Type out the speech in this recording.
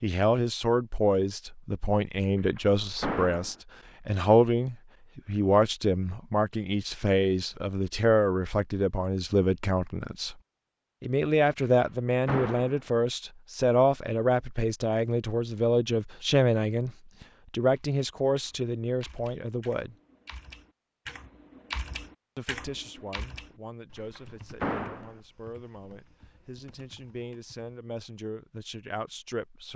He held his sword poised, the point aimed at Joseph's breast, and holding, he watched him, marking each phase of the terror reflected upon his livid countenance. Immediately after that the man who had landed first set off at a rapid pace diagonally towards the village of Scheveningen, directing his course to the nearest point of the wood. A fictitious one that Joseph had set down upon the spur of the moment, his intention being to send a messenger that should outstrip Sir